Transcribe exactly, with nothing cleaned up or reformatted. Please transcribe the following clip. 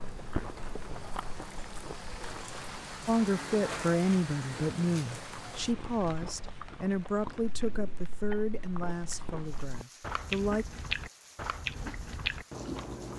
Longer fit for anybody but me. She paused and abruptly took up the third and last photograph. The light